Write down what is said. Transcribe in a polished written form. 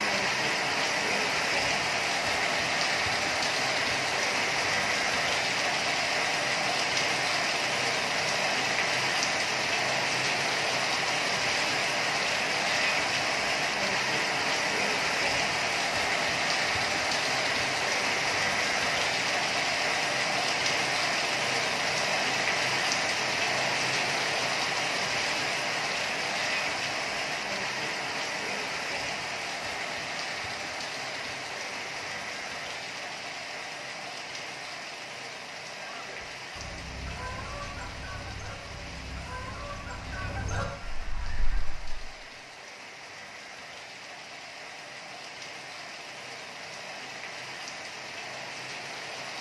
(no speech)